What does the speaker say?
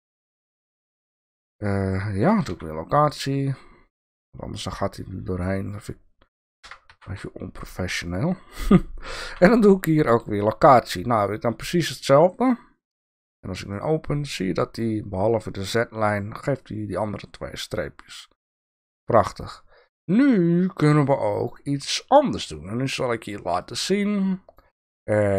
Ja, doe ik weer locatie. Anders dan gaat hij er doorheen. Dat vind ik een beetje onprofessioneel. En dan doe ik hier ook weer locatie. Nou, weer dan precies hetzelfde. En als ik nu open, zie je dat hij behalve de Z-lijn geeft hij die andere 2 streepjes. Prachtig. Nu kunnen we ook iets anders doen. En nu zal ik je laten zien.